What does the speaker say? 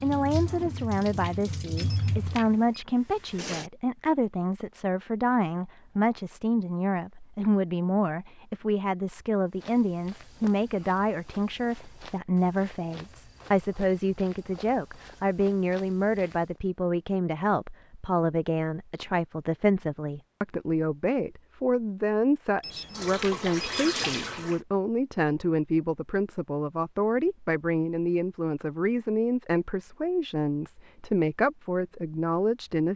In the lands that are surrounded by this sea is found much Campeche bread and other things that serve for dyeing, much esteemed in Europe, and would be more, if we had the skill of the Indians, who make a dye or tincture that never fades." "I suppose you think it's a joke, our being nearly murdered by the people we came to help," Paula began, a trifle defensively. Reluctantly obeyed, for then such representations would only tend to enfeeble the principle of authority by bringing in the influence of reasonings and persuasions to make up for its acknowledged inefficiency.